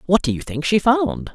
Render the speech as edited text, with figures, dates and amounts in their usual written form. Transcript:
What do you think she found?